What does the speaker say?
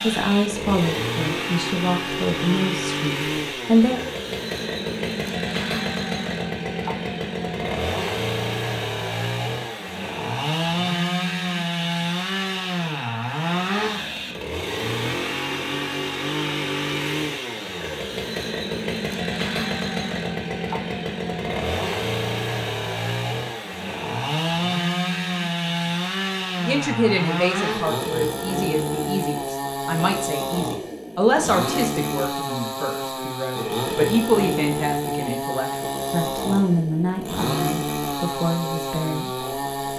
His eyes followed her as she walked toward the main street, and there... The intricate and evasive parts were as easy as the easiest. I might say easy. A less artistic work than the first, he wrote, but equally fantastic and intellectual. Left alone in the night time before he was buried.